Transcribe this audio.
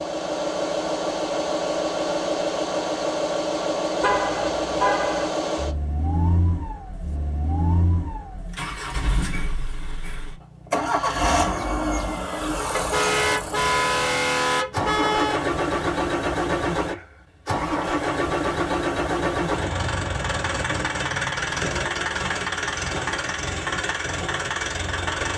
(no speech)